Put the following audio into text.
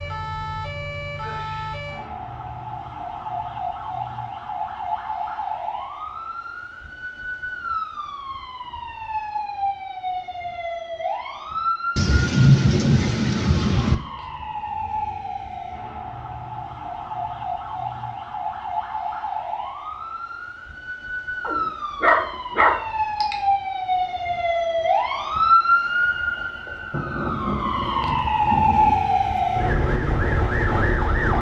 (no speech)